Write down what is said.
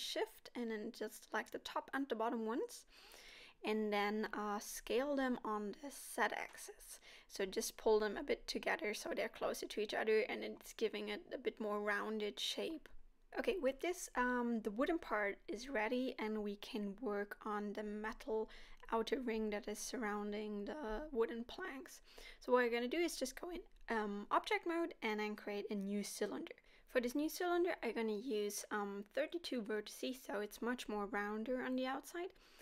shift and then just like the top and the bottom ones, and then scale them on the z-axis. So just pull them a bit together so they're closer to each other, and it's giving it a bit more rounded shape. Okay, with this the wooden part is ready, and we can work on the metal outer ring that is surrounding the wooden planks. So what we're going to do is just go in object mode and then create a new cylinder. For this new cylinder I'm going to use 32 vertices, so it's much more rounder on the outside.